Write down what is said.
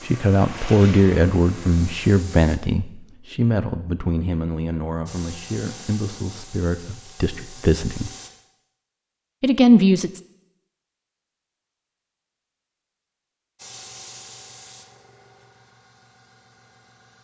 She cut out poor dear Edward from sheer vanity. She meddled between him and Leonora from a sheer imbecile spirit of district visiting. It again views its